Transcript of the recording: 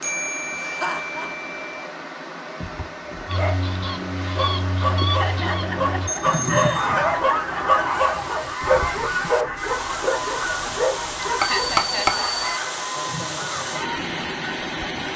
(no speech)